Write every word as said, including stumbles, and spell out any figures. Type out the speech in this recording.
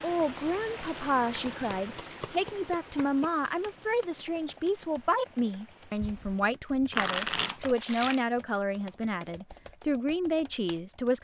"Oh, Grandpapa," she cried, "take me back to mamma. I'm afraid the strange beast will bite me." Ranging from white twin cheddar, to which no annatto coloring has been added, through green bay cheese to Wisconsin